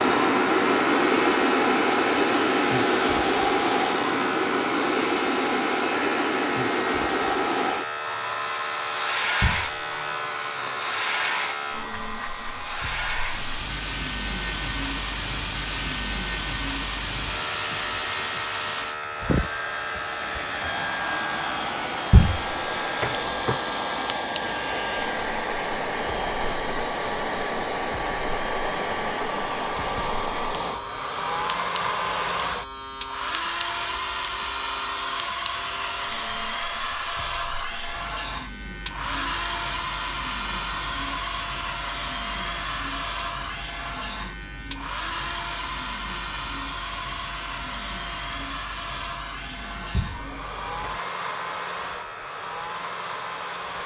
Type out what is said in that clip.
(no speech)